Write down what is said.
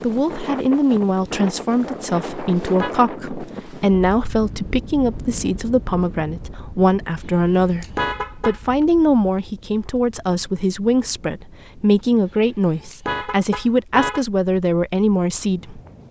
The wolf had in the meanwhile transformed itself into a cock, and now fell to picking up the seeds of the pomegranate one after another. But finding no more, he came towards us with his wings spread, making a great noise, as if he would ask us whether there were any more seed.